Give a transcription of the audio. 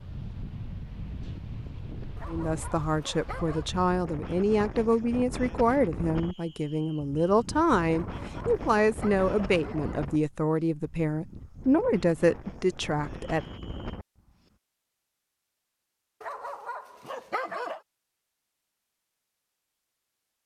And thus the hardship for the child of any act of obedience required of him by giving him a little time implies no abatement of the authority of the parent, nor does it detract at